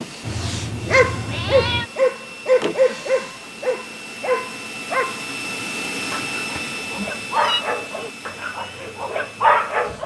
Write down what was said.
(no speech)